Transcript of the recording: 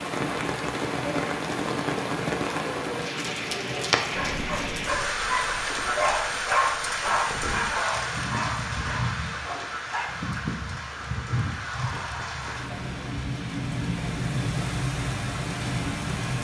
(no speech)